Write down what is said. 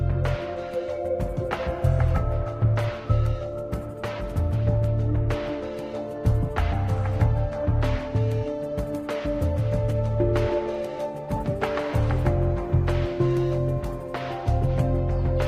(no speech)